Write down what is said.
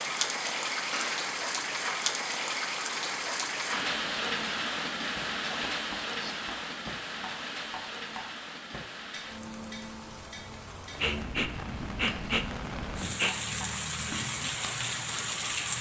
(no speech)